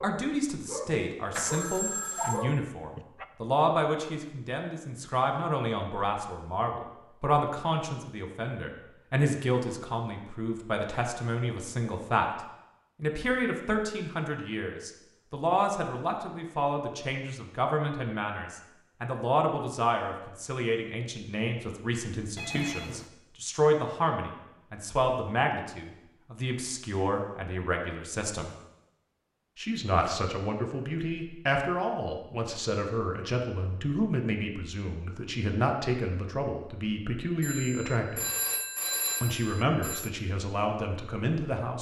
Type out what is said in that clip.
Our duties to the state are simple and uniform. The law by which he is condemned is inscribed not only on brass or marble, but on the conscience of the offender, and his guilt is calmly proved by the testimony of a single fact. In a period of 1300 years, the laws had reluctantly followed the changes of government and manners, and the laudable desire of conciliating ancient names with recent institutions destroyed the harmony and swelled the magnitude of the obscure and irregular system. She's not such a wonderful beauty, after all, once said of her a gentleman to whom it may be presumed that she had not taken the trouble to be peculiarly attractive. When she remembers that she has allowed them to come into the house